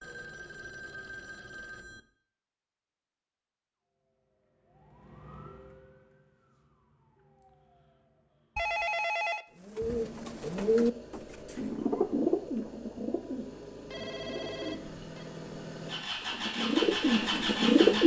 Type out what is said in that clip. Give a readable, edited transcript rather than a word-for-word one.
(no speech)